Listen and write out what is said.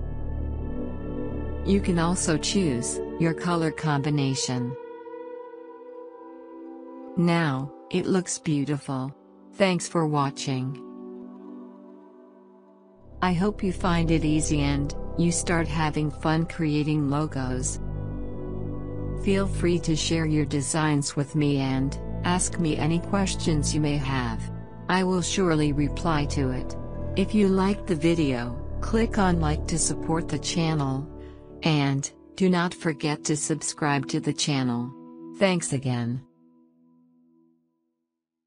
You can also choose your color combination. Now, it looks beautiful. Thanks for watching. I hope you find it easy and you start having fun creating logos. Feel free to share your designs with me and ask me any questions you may have. I will surely reply to it. If you liked the video, click on like to support the channel. And do not forget to subscribe to the channel. Thanks again.